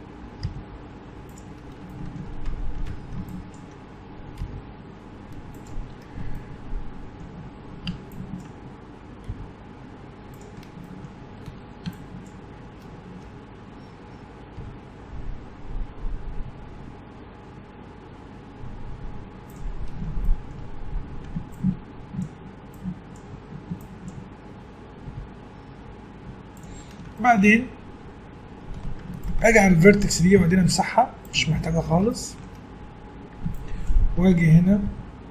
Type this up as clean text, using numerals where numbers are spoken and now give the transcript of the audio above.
بعدين اجي على الفيرتكس دي وبعدين امسحها، مش محتاجه خالص، واجي هنا